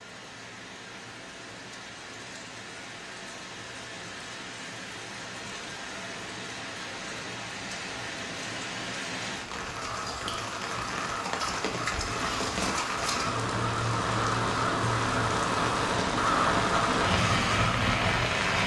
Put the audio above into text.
(no speech)